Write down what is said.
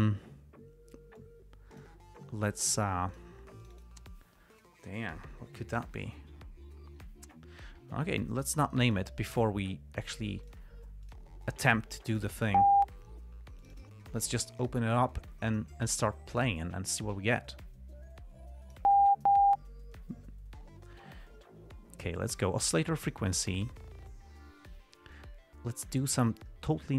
Let's damn, what could that be? Okay, let's not name it before we actually attempt to do the thing. Let's just open it up and start playing and see what we get. Okay, let's go. Oscillator frequency. Let's do some totally